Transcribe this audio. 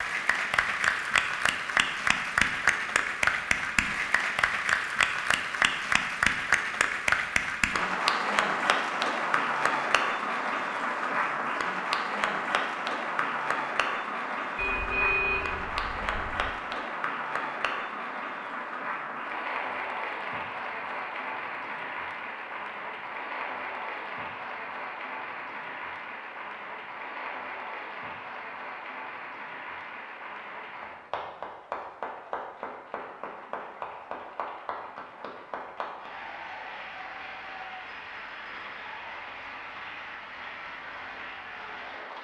(no speech)